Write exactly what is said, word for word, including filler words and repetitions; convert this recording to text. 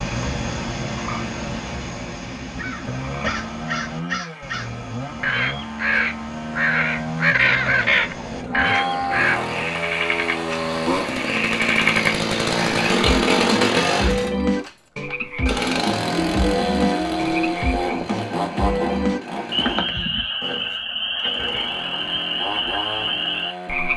(no speech)